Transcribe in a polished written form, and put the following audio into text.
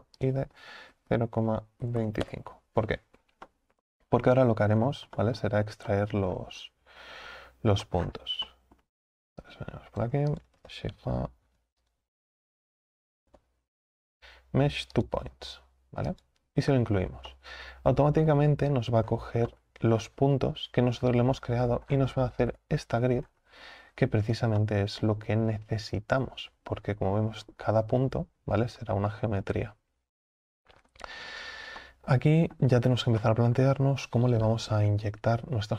y de 0,25. ¿Por qué? Porque ahora lo que haremos, ¿vale?, será extraer los puntos. Entonces venimos por aquí, Shift A, Mesh to Points, ¿vale? Y si lo incluimos, automáticamente nos va a coger los puntos que nosotros le hemos creado y nos va a hacer esta grid, que precisamente es lo que necesitamos, porque como vemos cada punto, ¿vale?, será una geometría. Aquí ya tenemos que empezar a plantearnos cómo le vamos a inyectar nuestra